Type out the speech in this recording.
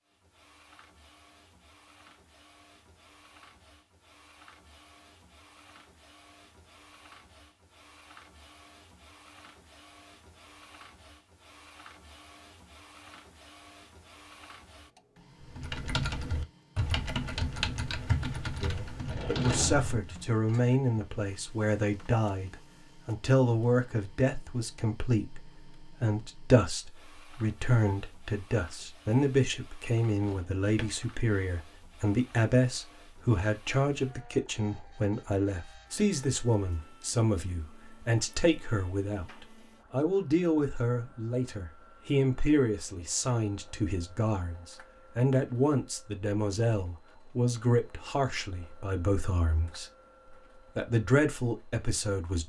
were suffered to remain in the place where they died until the work of death was complete, and dust returned to dust. Then the bishop came in with the lady superior and the abbess who had charge of the kitchen when I left. "Seize this woman, some of you, and take her without. I will deal with her later." He imperiously signed to his guards, and at once the demoiselle was gripped harshly by both arms. That the dreadful episode was